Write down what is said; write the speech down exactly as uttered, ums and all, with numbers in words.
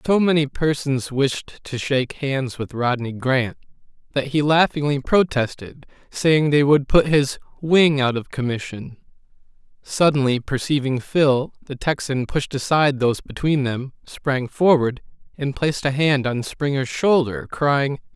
So many persons wished to shake hands with Rodney Grant that he laughingly protested, saying they would put his wing out of commission. Suddenly, perceiving Phil, the Texan pushed aside those between them, sprang forward, and placed a hand on Springer's shoulder, crying,